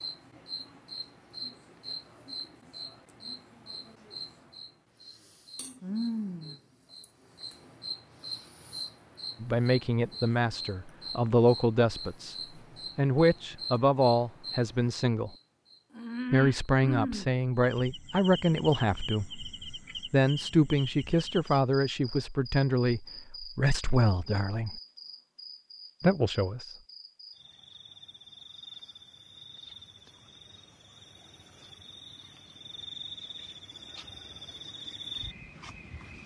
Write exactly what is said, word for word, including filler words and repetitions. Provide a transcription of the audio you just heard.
Mm. By making it the master of the local despots, and which, above all, has been single. Mary sprang up, saying brightly, "I reckon it will have to." Then, stooping, she kissed her father as she whispered tenderly, "Rest well, darling." That will show us.